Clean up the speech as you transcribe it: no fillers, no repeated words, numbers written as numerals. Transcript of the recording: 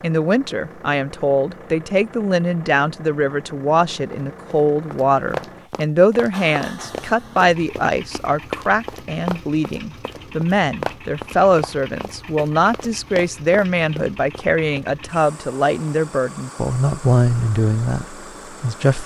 In the winter, I am told, they take the linen down to the river to wash it in the cold water, and though their hands, cut by the ice, are cracked and bleeding, the men, their fellow servants, will not disgrace their manhood by carrying a tub to lighten their burden. Well, not blind in doing that. As Jeff